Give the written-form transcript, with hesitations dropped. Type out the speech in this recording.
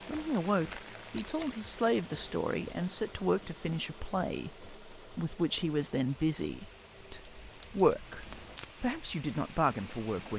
When he awoke, he told his slave the story, and set to work to finish a play, with which he was then busy. Work. Perhaps you did not bargain for work